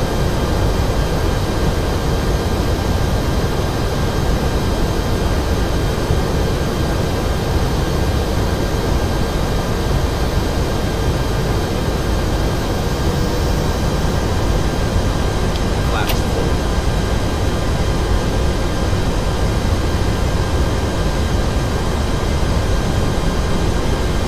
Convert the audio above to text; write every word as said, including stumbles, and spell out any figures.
(no speech)